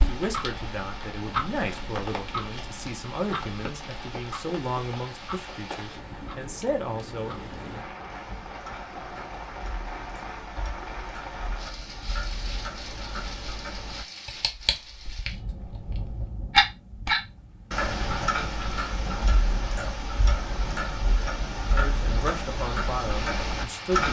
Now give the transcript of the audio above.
He whispered to Dot that it would be nice for a little human to see some other humans after being so long amongst bush creatures, and said also, and rushed upon Clara, who stood